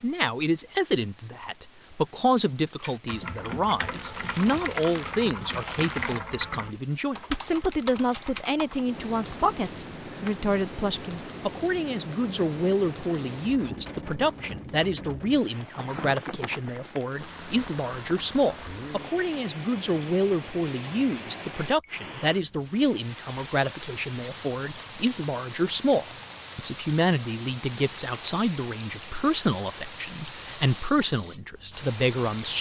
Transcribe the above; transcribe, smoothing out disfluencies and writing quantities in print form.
Now, it is evident that, because of difficulties that arise, not all things are capable of this kind of enjoyment. But sympathy does not put anything into one's pocket, retorted Plushkin. According as goods are well or poorly used, the production, that is, the real income or gratification they afford, is large or small. According as goods are well or poorly used, the production, that is, the real income or gratification they afford, is large or small. If humanity lead to gifts outside the range of personal affection and personal interest to the beggar on the